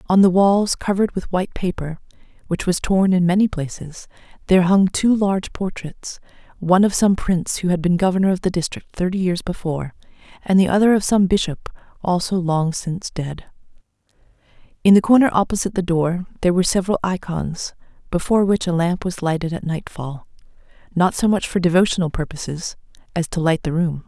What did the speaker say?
On the walls covered with white paper, which was torn in many places, there hung 2 large portraits, one of some prince who had been governor of the district 30 years before, and the other of some bishop, also long since dead. In the corner opposite the door there were several icons, before which a lamp was lighted at nightfall, not so much for devotional purposes as to light the room.